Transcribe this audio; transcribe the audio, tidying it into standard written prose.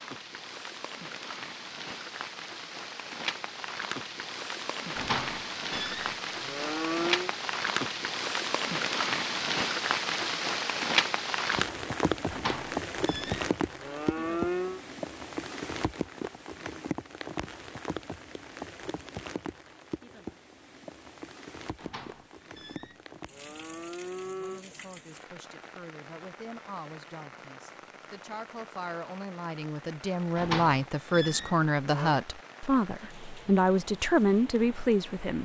Pushed it further, but within all was darkness, the charcoal fire only lighting with a dim red light the furthest corner of the hut. Father, and I was determined to be pleased with him.